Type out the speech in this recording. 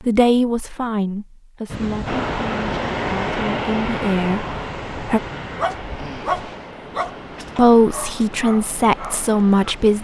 The day was fine, a snappy plane in the air. Suppose he transacts so much business.